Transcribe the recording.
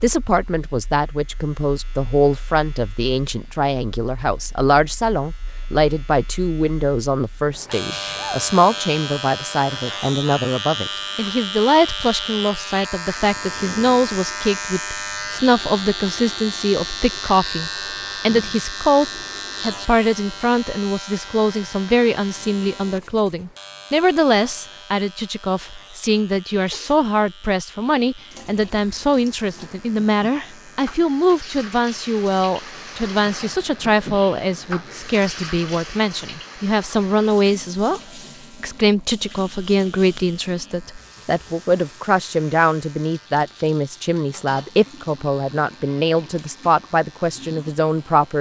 This apartment was that which composed the whole front of the ancient triangular house, a large salon, lighted by 2 windows on the first stage, a small chamber by the side of it, and another above it. In his delight, Plushkin lost sight of the fact that his nose was caked with snuff of the consistency of thick coffee, and that his coat had parted in front and was disclosing some very unseemly underclothing. "Nevertheless," added Chichikov, "seeing that you are so hard-pressed for money, and that I am so interested in the matter, I feel moved to advance you such a trifle as would scarcely be worth mentioning." "You have some runaways as well?" exclaimed Chichikov, again greatly interested. That would have crushed him down to beneath that famous chimney slab if Kopel had not been nailed to the spot by the question of his own proper